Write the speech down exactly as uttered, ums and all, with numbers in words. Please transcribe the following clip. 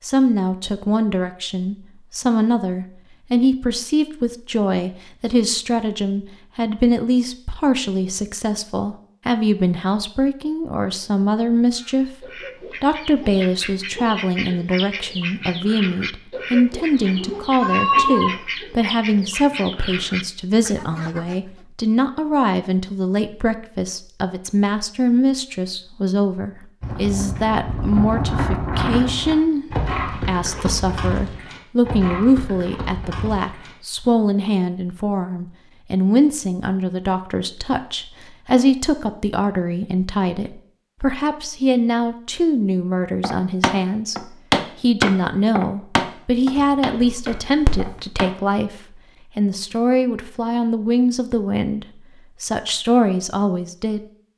Some now took one direction, some another, and he perceived with joy that his stratagem had been at least partially successful. "Have you been housebreaking or some other mischief?" Doctor Balis was traveling in the direction of Viamede, intending to call there too, but having several patients to visit on the way, did not arrive until the late breakfast of its master and mistress was over. "Is that mortification?" asked the sufferer, looking ruefully at the black, swollen hand and forearm, and wincing under the doctor's touch as he took up the artery and tied it. Perhaps he had now two new murders on his hands. He did not know, but he had at least attempted to take life, and the story would fly on the wings of the wind. Such stories always did.